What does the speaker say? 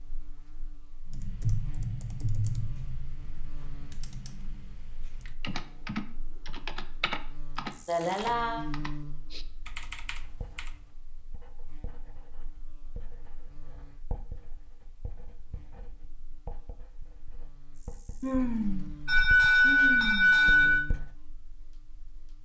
La la la. Hmm. Hmm.